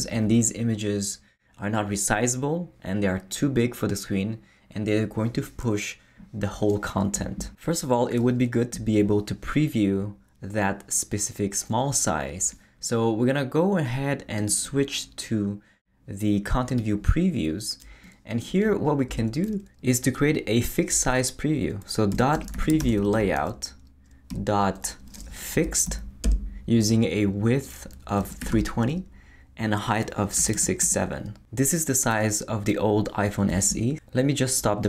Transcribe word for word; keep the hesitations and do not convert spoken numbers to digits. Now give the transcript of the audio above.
and these images are not resizable and they are too big for the screen and they're going to push the whole content. First of all, it would be good to be able to preview that specific small size. So we're gonna go ahead and switch to the content view previews. And here what we can do is to create a fixed size preview. So dot preview layout dot fixed using a width of three twenty and a height of six sixty-seven. This is the size of the old iPhone S E. Let me just stop the